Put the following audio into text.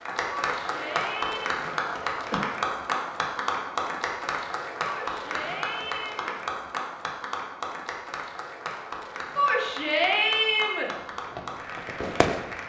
For shame!